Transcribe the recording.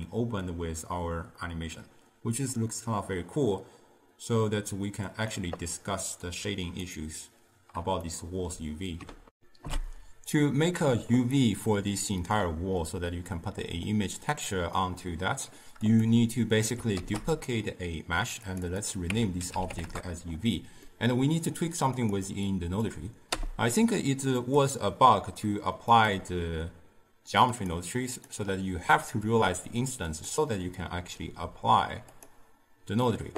opened with our animation, which looks kind of very cool, so that we can actually discuss the shading issues about this wall's UV. To make a UV for this entire wall so that you can put an image texture onto that, you need to basically duplicate a mesh, and let's rename this object as UV. And we need to tweak something within the node tree. I think it was a bug to apply the geometry node trees so that you have to realize the instance so that you can actually apply the node tree.